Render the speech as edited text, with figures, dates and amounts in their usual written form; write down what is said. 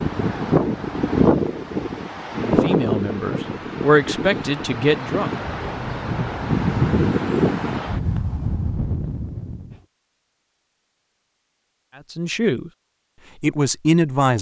Female members were expected to get drunk. Hats and shoes. It was inadvisable